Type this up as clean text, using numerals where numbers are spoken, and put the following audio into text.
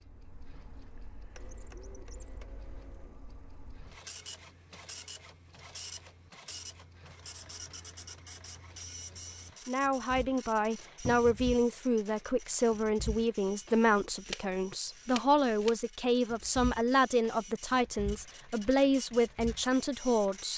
Now hiding by, now revealing through their quicksilver interweavings the mounts of the cones. The hollow was a cave of some Aladdin of the Titans, ablaze with enchanted hoards.